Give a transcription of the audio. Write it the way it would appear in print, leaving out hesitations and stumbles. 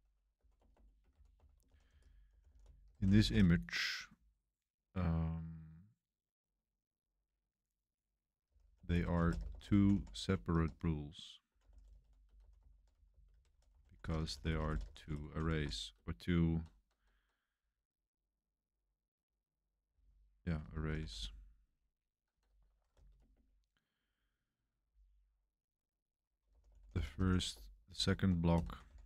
in this image, they are two separate rules because they are two arrays, or two arrays. The second block